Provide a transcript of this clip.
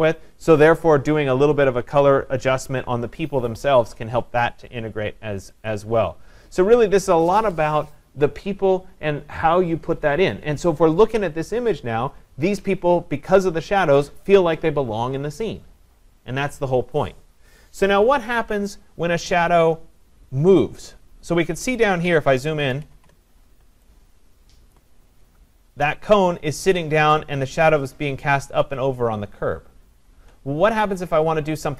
with. So therefore, doing a little bit of a color adjustment on the people themselves can help that to integrate as well. So really, this is a lot about the people and how you put that in. And so if we're looking at this image now, these people, because of the shadows, feel like they belong in the scene. And that's the whole point. So now what happens when a shadow moves? So we can see down here, if I zoom in, that cone is sitting down and the shadow is being cast up and over on the curb. Well, what happens if I want to do something